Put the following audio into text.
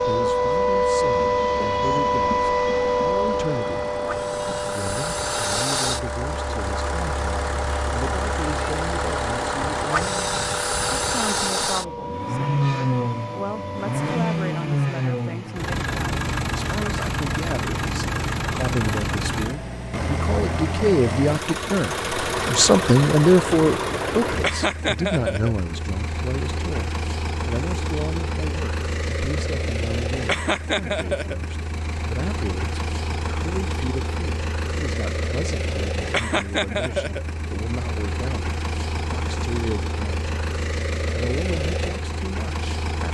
his Father, Son, and Holy Ghost, all eternity. Women can neither divorce till his contract, and the Bible is very about That sounds more probable, he said. Well, let's elaborate on this letter of thanks you gave us. As far as I can gather, he said, having read the Spirit, we call it decay of the optic nerve, or something, and therefore opiates. I did not know I was drunk when I was told, but I must go on with my work, at least up and down again. But afterwards, really feed of feet. It was not pleasant to have a emotion, it will not work out. Exterior of the contract. And a woman who talks too much.